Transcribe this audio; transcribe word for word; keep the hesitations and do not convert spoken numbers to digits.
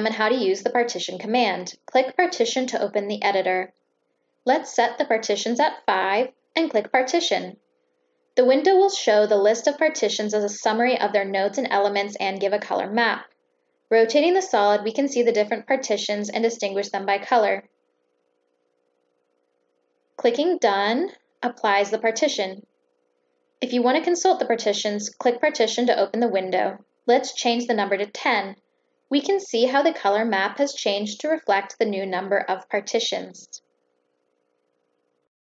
and how to use the partition command. Click Partition to open the editor. Let's set the partitions at five and click Partition. The window will show the list of partitions as a summary of their nodes and elements and give a color map. Rotating the solid, we can see the different partitions and distinguish them by color. Clicking Done applies the partition. If you want to consult the partitions, click Partition to open the window. Let's change the number to ten. We can see how the color map has changed to reflect the new number of partitions.